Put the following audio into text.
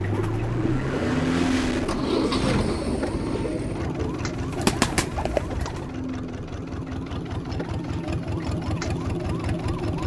(no speech)